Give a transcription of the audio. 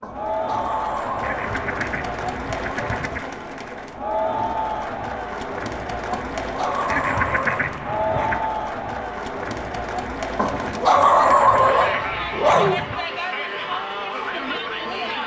(no speech)